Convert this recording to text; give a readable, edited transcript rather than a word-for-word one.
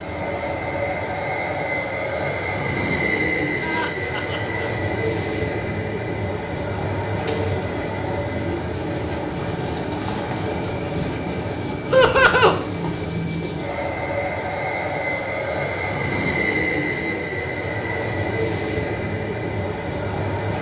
(no speech)